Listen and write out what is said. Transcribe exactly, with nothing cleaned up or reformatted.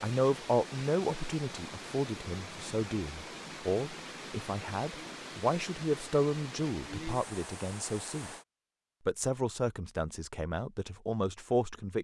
I know of no opportunity afforded him for so doing, or, if I had, why should he have stolen the jewel to part with it again so soon? But several circumstances came out that have almost forced conviction